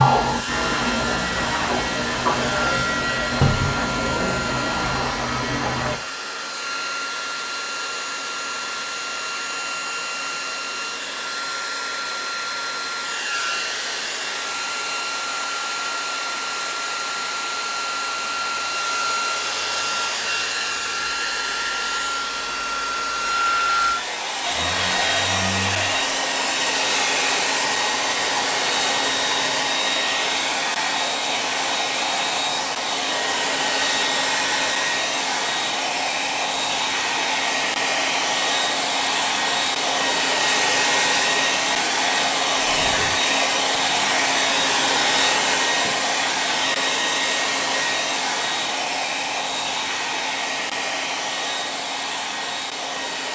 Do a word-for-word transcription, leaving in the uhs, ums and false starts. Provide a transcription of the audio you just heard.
(no speech)